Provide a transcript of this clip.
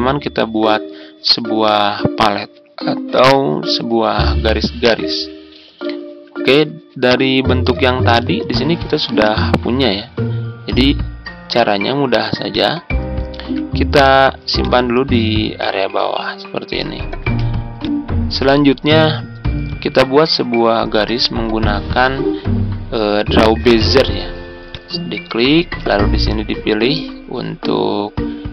kita buat sebuah palet atau sebuah garis-garis. Oke, dari bentuk yang tadi di sini kita sudah punya ya. Jadi caranya mudah saja. Kita simpan dulu di area bawah seperti ini. Selanjutnya kita buat sebuah garis menggunakan draw bezier ya. Diklik, lalu di sini dipilih untuk